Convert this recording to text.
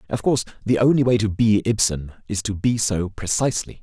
Of course, the only way to be Ibsen is to be so precisely.